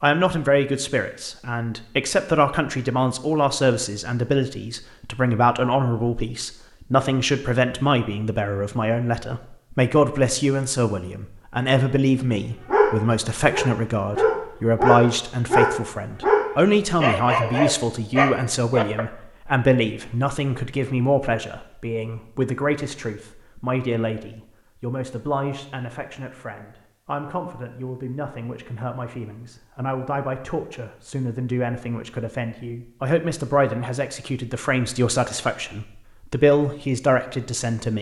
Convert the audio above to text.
I am not in very good spirits, and except that our country demands all our services and abilities to bring about an honourable peace, nothing should prevent my being the bearer of my own letter. May God bless you and Sir William, and ever believe me, with most affectionate regard, your obliged and faithful friend. Only tell me how I can be useful to you and Sir William, and believe nothing could give me more pleasure, being, with the greatest truth, my dear lady, your most obliged and affectionate friend. I am confident you will do nothing which can hurt my feelings, and I will die by torture sooner than do anything which could offend you. I hope Mr. Brydon has executed the frames to your satisfaction. The bill he is directed to send to me.